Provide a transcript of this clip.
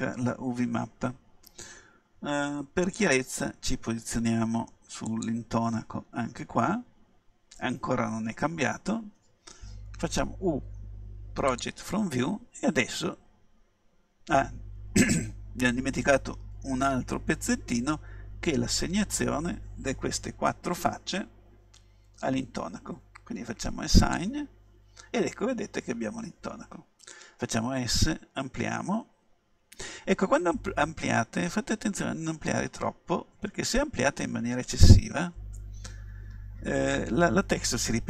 la UV mappa. Per chiarezza ci posizioniamo sull'intonaco anche qua, ancora non è cambiato, facciamo U Project from View e adesso abbiamo dimenticato un altro pezzettino che è l'assegnazione di queste 4 facce all'intonaco. Quindi facciamo Assign ed ecco, vedete che abbiamo l'intonaco. Facciamo S, ampliamo. Ecco, quando ampliate fate attenzione a non ampliare troppo, perché se ampliate in maniera eccessiva la texture si ripete